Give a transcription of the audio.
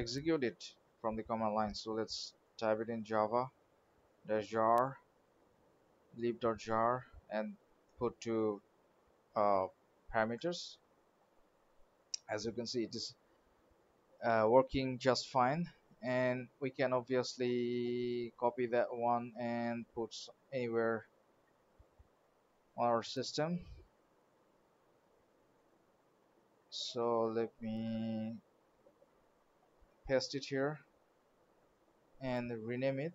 execute it from the command line. So let's type it in java-jar lib.jar and put to parameters. As you can see, it is working just fine, and we can obviously copy that one and put anywhere on our system. So let me paste it here and rename it.